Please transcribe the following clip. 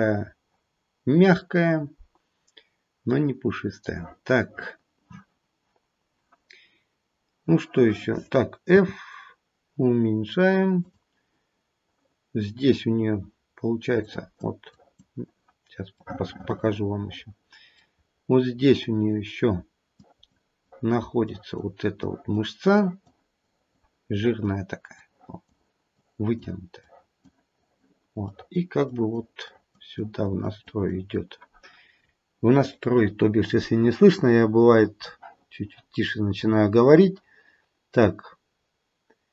мягкая, но не пушистая. Так. Ну что еще? Так, F уменьшаем. Здесь у нее получается, вот, сейчас покажу вам еще. Вот здесь у нее еще находится вот эта вот мышца, жирная такая, вытянутая. Вот. И как бы вот сюда в настрой идет. В настрой, то бишь, если не слышно, я бывает чуть-чуть тише начинаю говорить. Так.